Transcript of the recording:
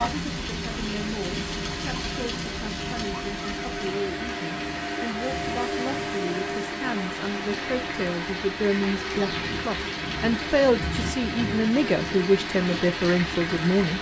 Visitors at 7 a.m. morning transported past Paddington and Copley all evening, and walked about loftily with his hands under the coat-tails of the Burmese black cloth, and failed to see even a nigger who wished him a deferential good morning.